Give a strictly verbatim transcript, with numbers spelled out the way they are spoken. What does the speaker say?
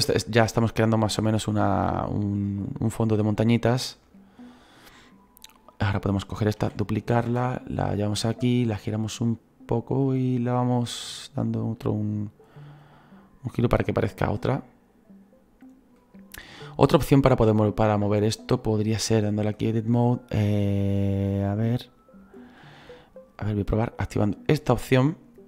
Ya estamos creando más o menos una, un, un fondo de montañitas. Ahora podemos coger esta, duplicarla, la llevamos aquí, la giramos un poco y la vamos dando otro un, un giro para que parezca otra. Otra opción para poder mover, para mover esto podría ser dándole aquí Edit Mode. Eh, a ver, a ver, voy a probar activando esta opción